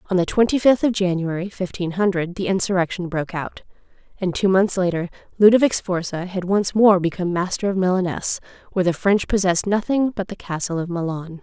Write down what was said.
On the 25th of January, 1500, the insurrection broke out, and 2 months later, Ludovic Sforza had once more become master of Milaness, where the French possessed nothing but the castle of Milan.